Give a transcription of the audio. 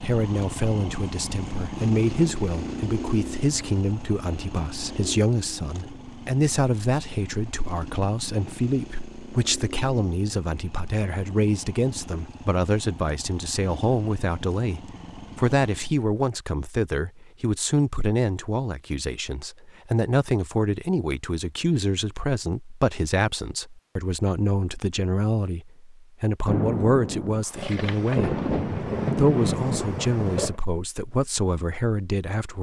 Herod now fell into a distemper and made his will and bequeathed his kingdom to Antipas, his youngest son, and this out of that hatred to Archelaus and Philip, which the calumnies of Antipater had raised against them. But others advised him to sail home without delay, for that if he were once come thither, he would soon put an end to all accusations, and that nothing afforded any weight to his accusers at present but his absence. It was not known to the generality, and upon what words it was that he went away, though it was also generally supposed that whatsoever Herod did afterward